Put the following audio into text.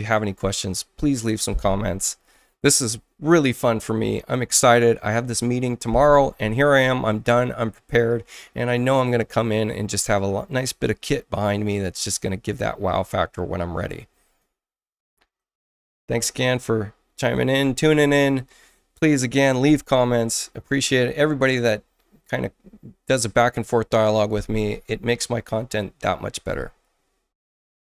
you have any questions, please leave some comments. This is really fun for me. I'm excited. I have this meeting tomorrow, and here I am. I'm done. I'm prepared, and I know I'm going to come in and just have a nice bit of kit behind me that's just going to give that wow factor when I'm ready. Thanks again for chiming in, tuning in. Please, again, leave comments. Appreciate it. Everybody that kind of does a back and forth dialogue with me, it makes my content that much better.